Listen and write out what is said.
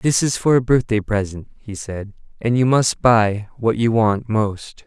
"This is for a birthday present," he said, "and you must buy what you want most."